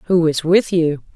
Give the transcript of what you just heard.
Who is with you?